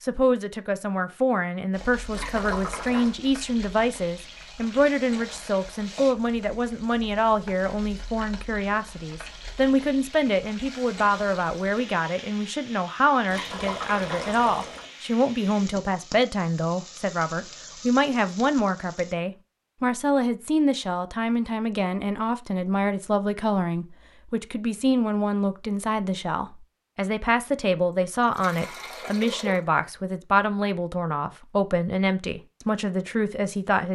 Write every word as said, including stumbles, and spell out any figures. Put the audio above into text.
Suppose it took us somewhere foreign, and the purse was covered with strange Eastern devices, embroidered in rich silks, and full of money that wasn't money at all here, only foreign curiosities. Then we couldn't spend it, and people would bother about where we got it, and we shouldn't know how on earth to get out of it at all. She won't be home till past bedtime, though, said Robert. We might have one more carpet day. Marcella had seen the shell time and time again, and often admired its lovely coloring, which could be seen when one looked inside the shell. As they passed the table, they saw on it a missionary box with its bottom label torn off, open and empty. As much of the truth as he thought